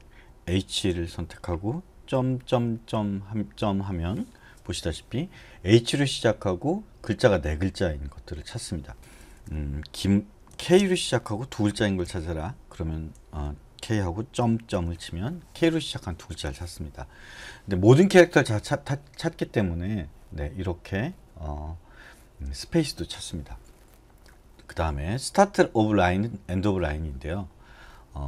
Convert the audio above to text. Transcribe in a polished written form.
H를 선택하고 점점점 하면 보시다시피 H로 시작하고 글자가 4글자인 것들을 찾습니다. K로 시작하고 2글자인 걸 찾아라. 그러면 K하고 점점을 치면 K로 시작한 2글자를 찾습니다. 근데 모든 캐릭터를 찾기 때문에 이렇게 스페이스도 찾습니다. 그 다음에 스타트 오브 라인, 엔드 오브 라인인데요.